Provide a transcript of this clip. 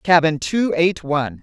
Cabin 281.